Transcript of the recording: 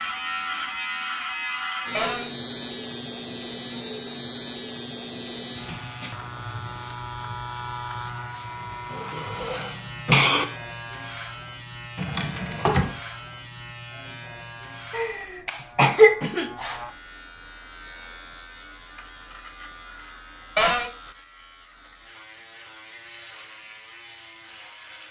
(no speech)